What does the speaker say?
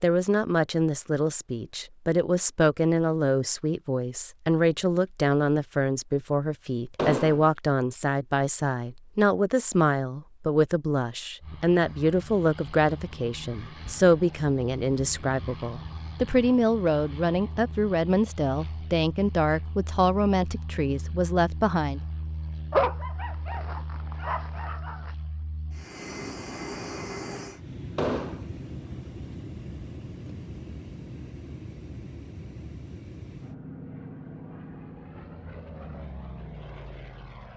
There was not much in this little speech, but it was spoken in a low, sweet voice, and Rachel looked down on the ferns before her feet as they walked on side by side, not with a smile, but with a blush, and that beautiful look of gratification, so becoming and indescribable. The pretty mill road running up through Redmondstill, dank and dark with tall romantic trees, was left behind.